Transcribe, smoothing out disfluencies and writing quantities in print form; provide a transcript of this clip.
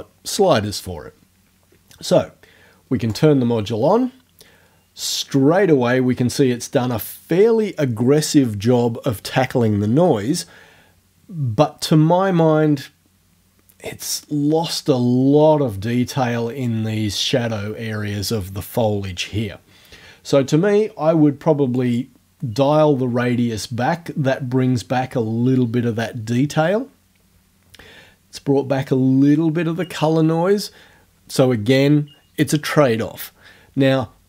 sliders for it. So we can turn the module on. Straight away we can see it's done a fairly aggressive job of tackling the noise, but to my mind it's lost a lot of detail in these shadow areas of the foliage here. So to me, I would probably dial the radius back. That brings back a little bit of that detail. It's brought back a little bit of the color noise. So again, it's a trade-off. Now,